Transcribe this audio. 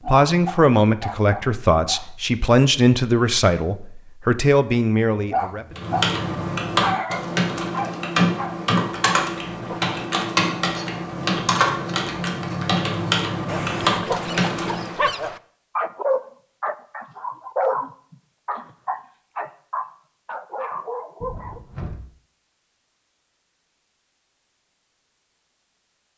Pausing for a moment to collect her thoughts, she plunged into the recital, her tale being merely a repetition.